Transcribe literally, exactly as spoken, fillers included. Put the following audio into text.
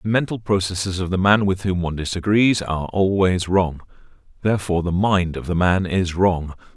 Mental processes of the man with whom one disagrees are always wrong. Therefore, the mind of the man is wrong.